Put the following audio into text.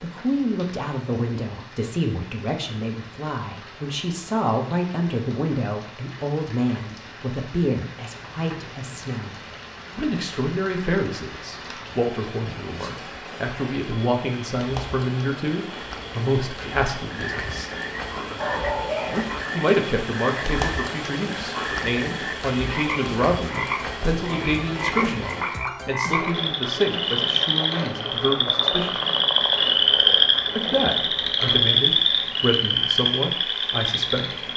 The Queen looked out of the window to see in what direction they would fly, when she saw right under the window an old man with a beard as white as snow. "What an extraordinary affair this is," Walter Hornby remarked, after we had been walking in silence for a minute or two. "A most ghastly business. We might have kept the marked paper for future use, and, on the occasion of the robbery, penciled a date and inscription on it, and slipped it into the safe as a sure means of diverting suspicion." "Like that?" I demanded, reddening somewhat, I suspect.